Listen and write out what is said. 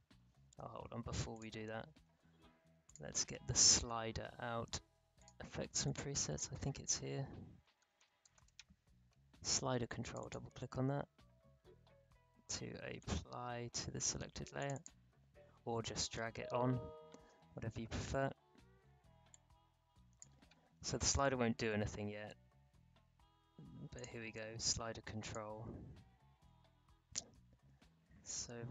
Oh, hold on, before we do that, let's get the slider out. Effects and presets, I think it's here. Slider control, double click on that to apply to the selected layer, or just drag it on, whatever you prefer. So the slider won't do anything yet, but here we go, slider control. So